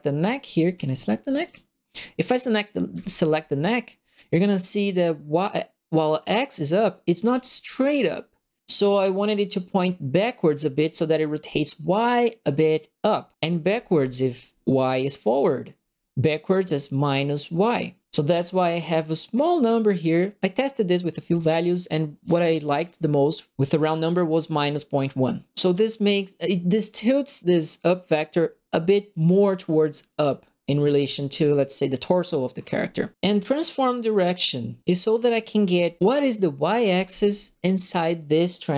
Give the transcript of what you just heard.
the neck here. Can I select the neck? If I select the neck, you're going to see that while X is up, it's not straight up. So I wanted it to point backwards a bit so that it rotates Y a bit up, and backwards if Y is forward, backwards as minus Y. So that's why I have a small number here. I tested this with a few values, and what I liked the most with a round number was minus 0.1. So this tilts this up vector a bit more towards up in relation to, let's say, the torso of the character. And transform direction is so that I can get what is the Y-axis inside this transform.